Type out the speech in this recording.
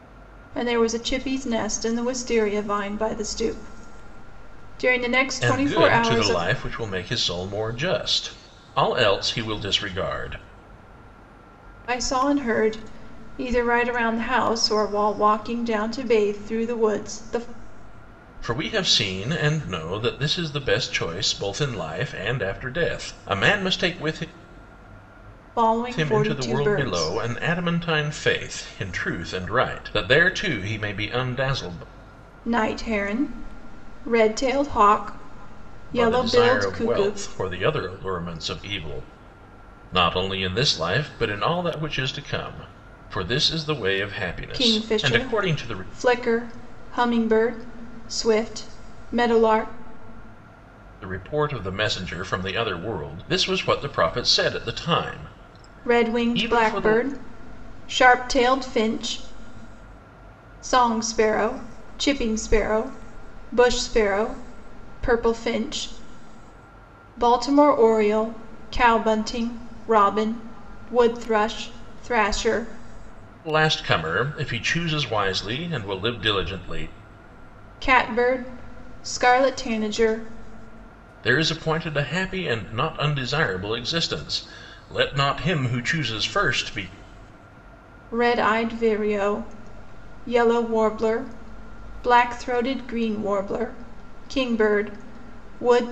And there was a chippy's nest in the wisteria vine by the stoop. During the next 24 hours to the life which will make his soul more just. All else he will disregard. I saw and heard, either right around the house or while walking down to bathe through the woods, For we have seen and know that this is the best choice both in life and after death. A man must take with him into the world below an adamantine faith in truth and right, that there too he may be undazzled. Night heron, red-tailed hawk, yellow-billed cuckoo, or the other allurements of evil, not only in this life, but in all that which is to come. For this is the way of happiness. Kingfisher, and according to the flicker, hummingbird, swift, meadowlark, the report of the messenger from the other world, this was what the prophet said at the time. Red-winged blackbird, sharp-tailed finch, song sparrow, chipping sparrow, bush sparrow, purple finch, Baltimore oriole, cow bunting, robin, wood thrush, thrasher. Last comer, if he chooses wisely and will live diligently. Catbird, scarlet tanager. There is appointed a happy and not undesirable existence. Let not him who chooses first be. Red-eyed vireo, yellow warbler, black-throated green warbler, kingbird, wood